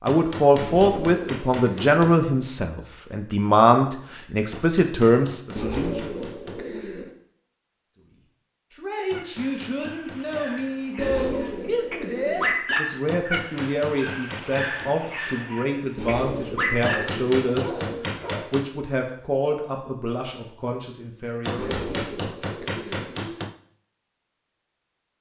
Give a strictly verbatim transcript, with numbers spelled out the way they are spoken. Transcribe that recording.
I would call forthwith upon the General himself, and demand in explicit terms a solution. Strange, you shouldn't know me though, isn't it? His rare peculiarity set off to great advantage a pair of shoulders which would have called up a blush of conscious inferiority.